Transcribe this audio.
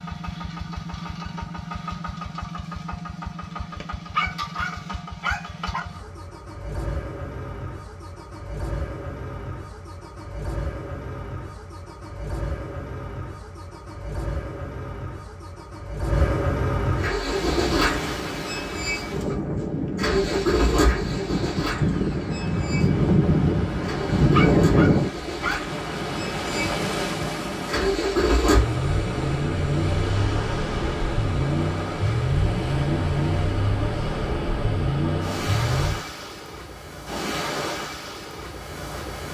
(no speech)